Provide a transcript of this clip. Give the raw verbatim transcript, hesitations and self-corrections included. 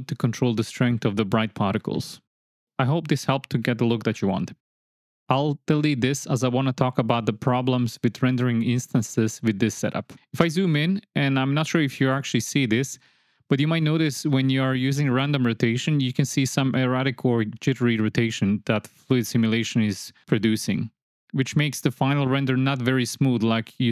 to control the strength of the bright particles. I hope this helped to get the look that you want. I'll delete this as I want to talk about the problems with rendering instances with this setup. If I zoom in, and I'm not sure if you actually see this, but you might notice when you are using random rotation, you can see some erratic or jittery rotation that Fluid Simulation is producing, which makes the final render not very smooth like you